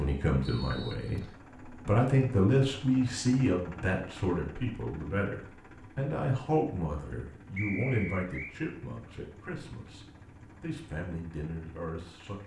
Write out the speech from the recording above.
when he comes in my way. But I think the less we see of that sort of people, the better. And I hope, Mother, you won't invite the chipmunks at Christmas. These family dinners are such